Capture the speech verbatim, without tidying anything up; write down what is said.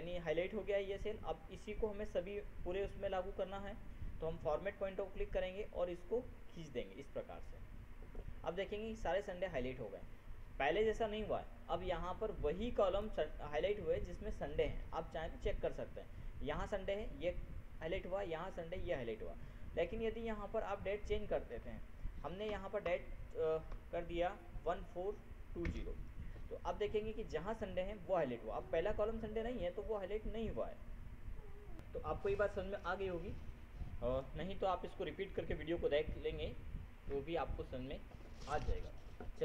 यानी हाईलाइट हो गया ये सेल। अब इसी को हमें सभी पूरे उसमें लागू करना है, तो हम फॉर्मेट पॉइंट को क्लिक करेंगे और इसको खींच देंगे इस प्रकार से। अब देखेंगे सारे संडे हाईलाइट हो गए, पहले जैसा नहीं हुआ है। अब यहाँ पर वही कॉलम हाईलाइट हुए जिसमें संडे हैं, आप चाहें तो चेक कर सकते हैं। यहाँ संडे है, ये हाईलाइट हुआ, यहाँ संडे ये हाईलाइट हुआ। लेकिन यदि यहाँ पर आप डेट चेंज कर देते हैं, हमने यहाँ पर डेट कर दिया वन फोर टू जीरो, तो अब देखेंगे कि जहाँ संडे है वो हाईलाइट हुआ। अब पहला कॉलम संडे नहीं है तो वो हाईलाइट नहीं हुआ है। तो आपको ये बात समझ में आ गई होगी, और नहीं तो आप इसको रिपीट करके वीडियो को देख लेंगे तो भी आपको समझ में आ जाएगा।